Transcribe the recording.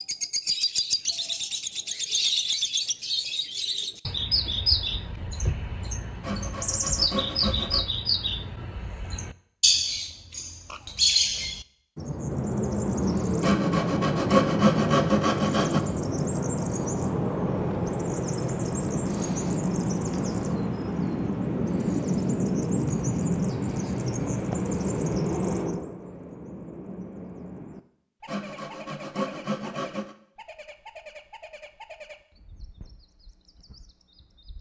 (no speech)